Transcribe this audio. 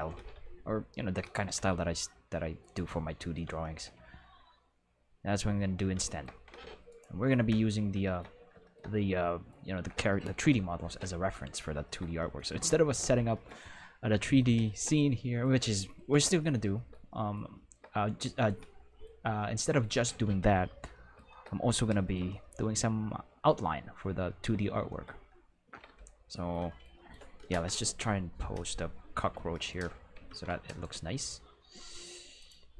or you know, the kind of style that I do for my 2D drawings. That's what I'm gonna do instead. And we're gonna be using the 3D models as a reference for that 2D artwork. So instead of us setting up the 3D scene here, which is we're still gonna do, instead of just doing that, I'm also gonna be doing some outline for the 2D artwork. So yeah, let's just try and post a cockroach here so that it looks nice.